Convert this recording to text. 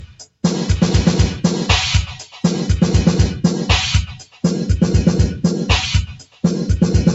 (no speech)